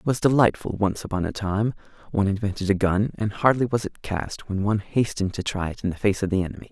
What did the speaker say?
was delightful once upon a time. One invented a gun, and hardly was it cast when one hastened to try it in the face of the enemy.